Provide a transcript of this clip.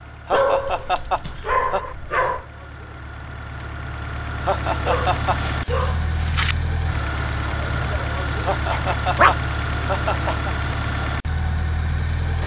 (no speech)